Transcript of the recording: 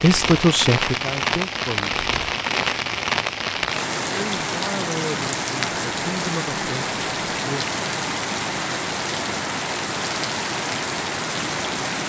Questo torsetto caldo poi